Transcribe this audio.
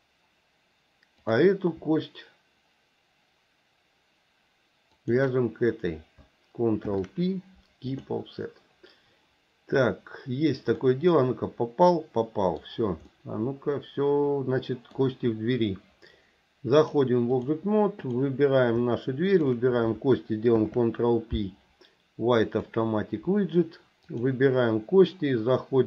А эту кость вяжем к этой. Ctrl-P, Keep Offset. Так, есть такое дело. А ну-ка, попал. Все. А ну-ка, все, значит, кости в двери. Заходим в Object Mode, выбираем нашу дверь, выбираем кости, делаем Ctrl-P, White Automatic Widget, выбираем кости, заходим.